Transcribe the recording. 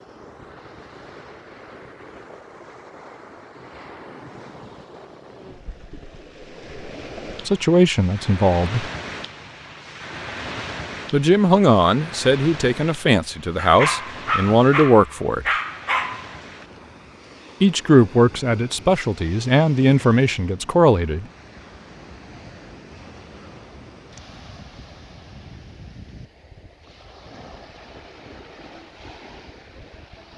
Situation that's involved. But Jim hung on, said he'd taken a fancy to the house and wanted to work for it. Each group works at its specialties and the information gets correlated.